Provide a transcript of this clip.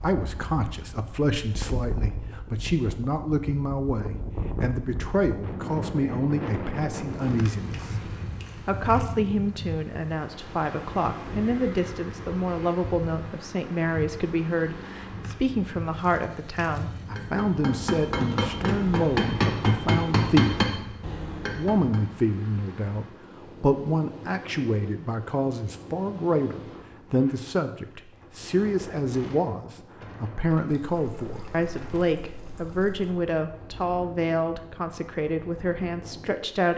I was conscious of flushing slightly, but she was not looking my way, and the betrayal cost me only a passing uneasiness. A costly hymn tune announced 5 o'clock, and in the distance the more lovable note of St. Mary's could be heard, speaking from the heart of the town. I found them set in the stern mode of profound feeling. Womanly feeling, no doubt, but one actuated by causes far greater than the subject, serious as it was, apparently called for. Eyes of Blake, a virgin widow, tall, veiled, consecrated, with her hands stretched out